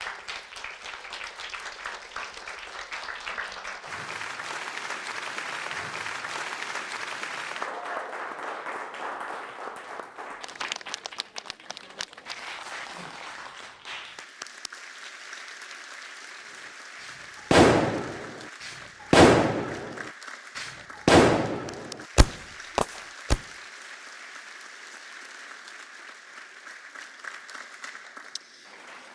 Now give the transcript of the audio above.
(no speech)